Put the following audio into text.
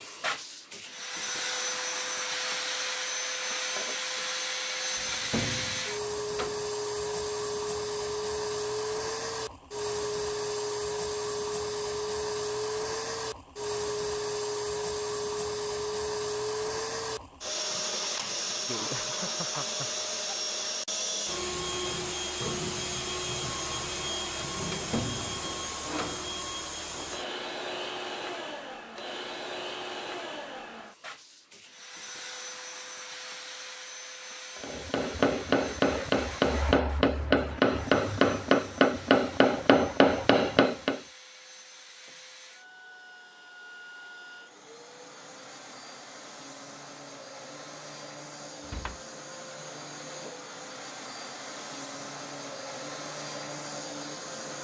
(no speech)